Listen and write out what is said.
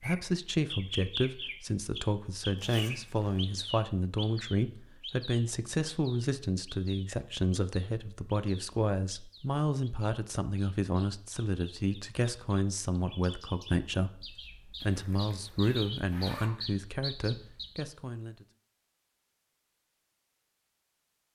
Perhaps his chief objective, since the talk with Sir James following his fight in the dormitory, had been successful resistance to the exactions of the head of the body of squires. Miles imparted something of his honest solidity to Gascoigne's somewhat weathercock nature, and to Miles' ruder and more uncouth character, Gascoigne lent it.